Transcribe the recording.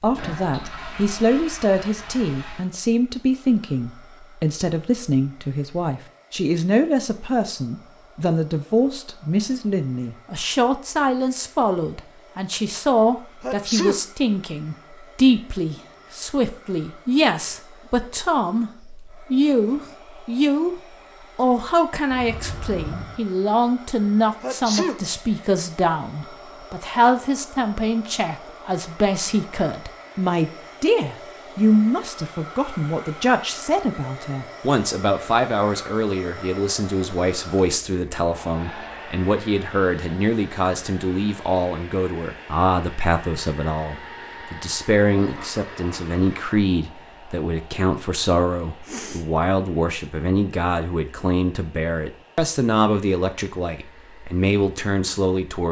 After that he slowly stirred his tea and seemed to be thinking, instead of listening to his wife. "She is no less a person than the divorced Mrs. Linley." A short silence followed, and she saw that he was thinking deeply, swiftly. "Yes, but Tom, you oh, how can I explain?" He longed to knock some of the speakers down, but held his temper in check as best he could. "My dear, you must have forgotten what the judge said about her." Once, about 5 hours earlier, he had listened to his wife's voice through the telephone, and what he had heard had nearly caused him to leave all and go to her. Ah, the pathos of it all. The despairing acceptance of any creed that would account for sorrow. The wild worship of any god who had claimed to bear it. He pressed the knob of the electric light, and Mabel turned slowly toward